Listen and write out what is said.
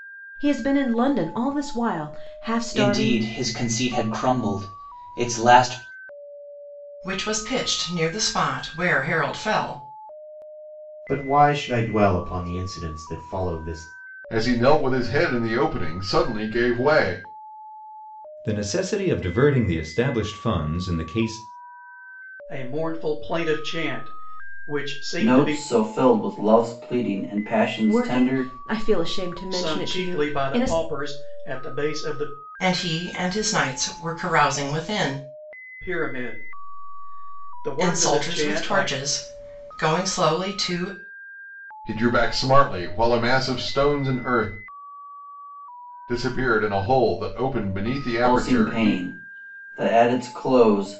He has been in London all this while, half starved. Indeed, his conceit had crumbled. Its last, which was pitched near the spot where Harold fell. But why should I dwell upon the incidents that followed this? As he knelt with his head in the opening, suddenly gave way. The necessity of diverting the established funds in the case. A mournful plaintive chant, which seemed to be so filled with love's pleading and passion's tender. I feel ashamed to mention it to you. Chiefly by the paupers at the base of the. And he and his knights were carousing within. Pyramid. And soldiers with torches, going slowly to. He drew back smartly, while a mass of stones and earth disappeared in a hole that opened beneath the aperture. Pain that at its close